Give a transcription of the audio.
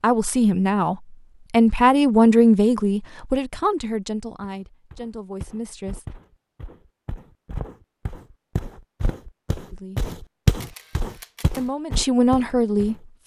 I will see him now." And Patty, wondering vaguely what had come to her gentle-eyed, gentle-voiced mistress, the moment she went on hurriedly,